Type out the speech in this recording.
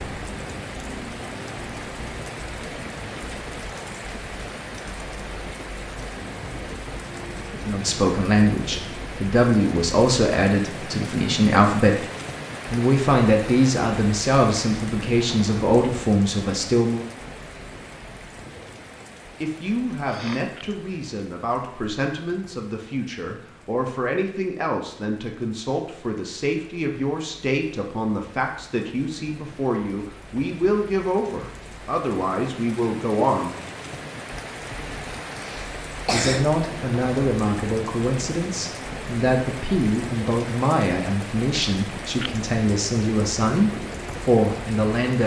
Non-spoken language. The W was also added to the Phoenician alphabet, and we find that these are themselves simplifications of older forms of a still more. If you have met to reason about presentiments of the future, or for anything else than to consult for the safety of your state upon the facts that you see before you, we will give over. Otherwise, we will go on. Is it not another remarkable coincidence that the P in both Maya and Phoenician should contain the singular sun, for in the land